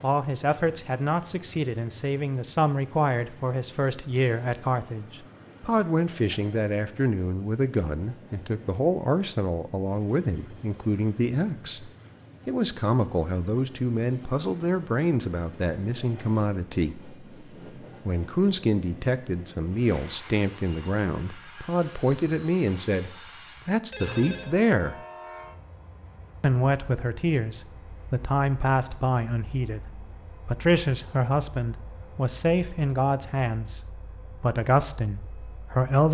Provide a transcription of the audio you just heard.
All his efforts had not succeeded in saving the sum required for his first year at Carthage. Pod went fishing that afternoon with a gun and took the whole arsenal along with him, including the axe. It was comical how those two men puzzled their brains about that missing commodity. When Coonskin detected some meal stamped in the ground, Pod pointed at me and said, "That's the thief there." And wet with her tears, the time passed by unheeded. Patricius, her husband, was safe in God's hands, but Augustine, her eldest